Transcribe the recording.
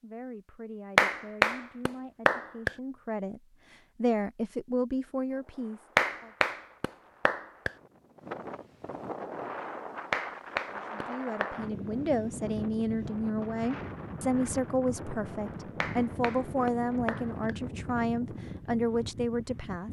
Very pretty, I declare. You do my education credit. There, if it will be for your peace. "You at a painted window," said Amy in her demure way. The semicircle was perfect, and full before them like an arch of triumph under which they were to pass.